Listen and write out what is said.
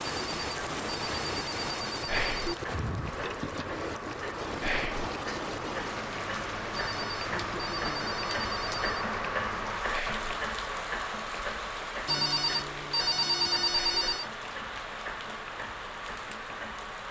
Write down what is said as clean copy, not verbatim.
(no speech)